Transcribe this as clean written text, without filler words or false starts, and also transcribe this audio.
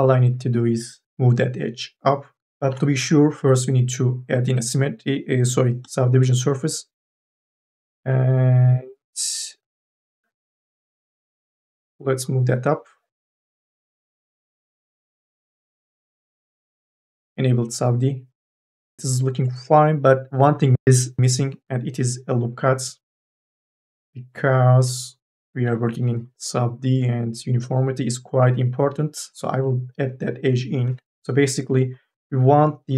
all I need to do is move that edge up. But to be sure, first we need to add in a symmetry, subdivision surface. And let's move that up. Enabled subd. This is looking fine, but one thing is missing, and it is a loop cut, because we are working in subd and uniformity is quite important. So I will add that edge in. So basically we want the